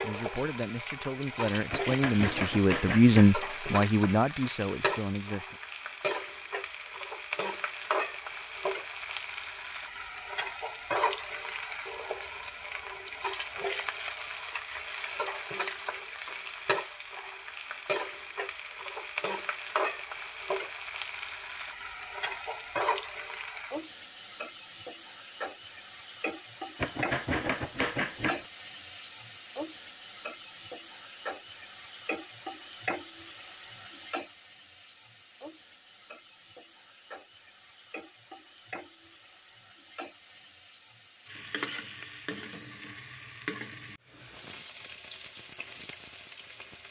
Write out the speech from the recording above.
It was reported that Mr. Tobin's letter explaining to Mr. Hewitt the reason why he would not do so is still in existence.